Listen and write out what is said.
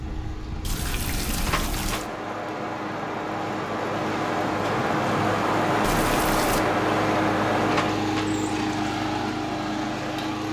(no speech)